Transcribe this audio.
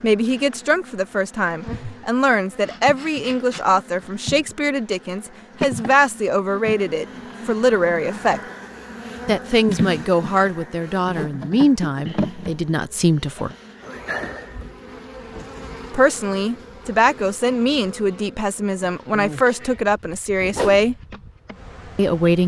Maybe he gets drunk for the first time and learns that every English author from Shakespeare to Dickens has vastly overrated it for literary effect. That things might go hard with their daughter in the meantime, they did not seem to foresee. Personally, tobacco sent me into a deep pessimism when I first took it up in a serious way. Awaiting